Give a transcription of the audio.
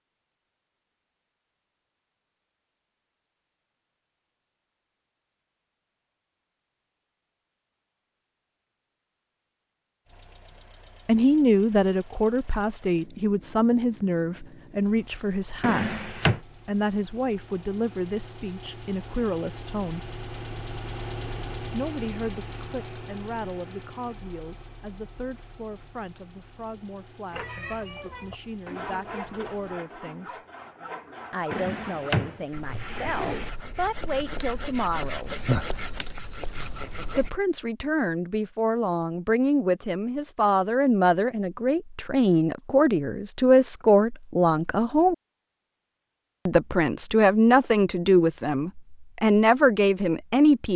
and he knew that at 8:15 he would summon his nerve and reach for his hat, and that his wife would deliver this speech in a querulous tone. Nobody heard the click and rattle of the cog-wheels as the third-floor front of the Frogmore flat buzzed its machinery back into the order of things. I don't know anything myself, but wait till tomorrow. The prince returned before long, bringing with him his father and mother and a great train of courtiers to escort Lanka home. The prince to have nothing to do with them, and never gave him any peace